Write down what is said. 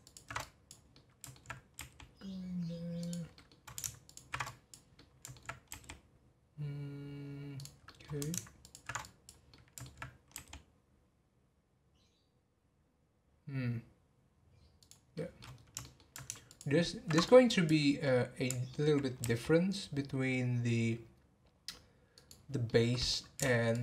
Okay. Yeah. There's going to be a little bit difference between the base and